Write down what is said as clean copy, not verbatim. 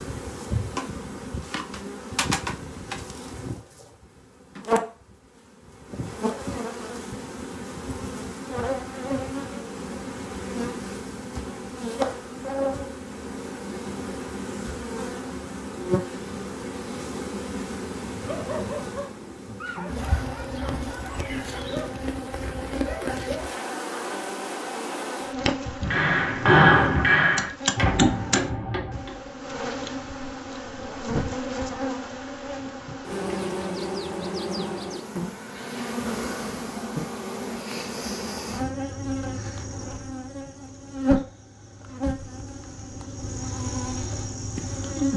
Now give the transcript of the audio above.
(no speech)